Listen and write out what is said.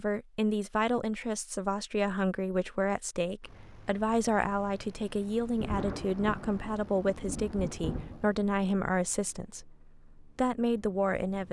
In these vital interests of Austria-Hungary which were at stake, advise our ally to take a yielding attitude not compatible with his dignity, nor deny him our assistance. That made the war inevitable.